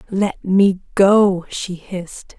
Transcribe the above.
"Let me go," she hissed.